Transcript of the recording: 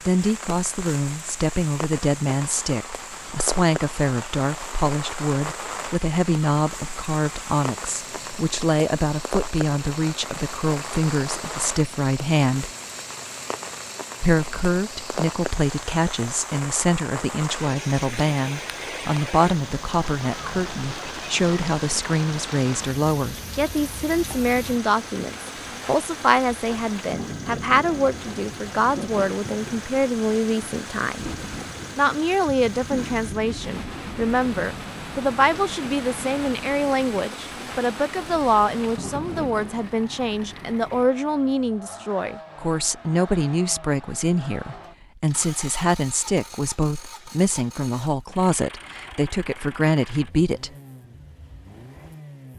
Dundee crossed the room, stepping over the dead man's stick, a swank affair of dark, polished wood, with a heavy knob of carved onyx, which lay about a foot beyond the reach of the curled fingers of the stiff right hand. A pair of curved, nickel-plated catches in the center of the inch-wide metal band on the bottom of the copper net curtain showed how the screen was raised or lowered. Yet these hidden Samaritan documents, falsified as they had been, have had a work to do for God's Word within comparatively recent time. Not merely a different translation, remember, for the Bible should be the same in every language, but a book of the law in which some of the words had been changed and the original meaning destroyed. Of course, nobody knew Sprague was in here, and since his hat and stick was both missing from the hall closet, they took it for granted he'd beat it.